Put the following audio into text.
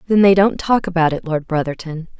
Then they don't talk about it, Lord Brotherton.